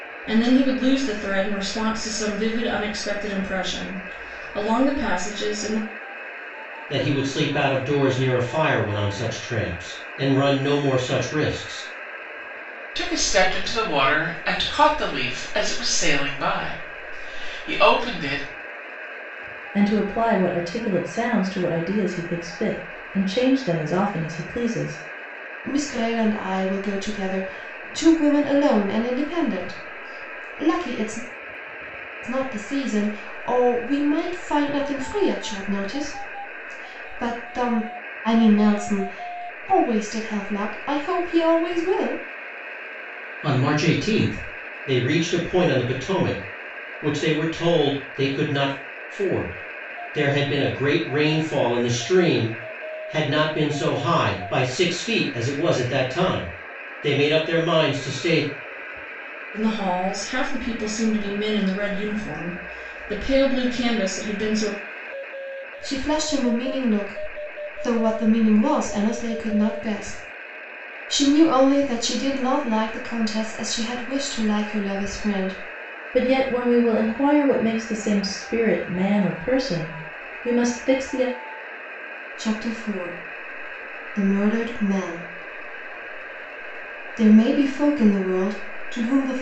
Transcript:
and then he would lose the thread in response to some vivid, unexpected impression. Along the passages that he would sleep out of doors near a fire when on such tramps, and run no more such risks. Took a step into the water and caught the leaf as it was sailing by. He opened it, and to apply what articulate sounds to what ideas he thinks fit, and change them as often as he pleases. Miss Clare and I will go together, 2 women alone and independent. Lucky it's not the season, or we might find nothing free at short notice. But, Nelson always did have luck. I hope he always will. On March 18th, they reached a point on the Potomac, which they were told they could not ford. There had been a great rainfall, and the stream had not been so high, by 6 feet as it was at that time. They made up their minds to stay. In the halls, half the people seemed to be men in the red uniform, the pale blue canvas that had been so... She flashed him a meaning look, though what the meaning was, Annesley could not guess. She knew only that she did not like the Countess as she had wished to like her lover's friend. But yet, when we will inquire what makes the same spirit man or person, we must fix the... Chapter 4. The Murdered Man. There may be folk in the world to whom the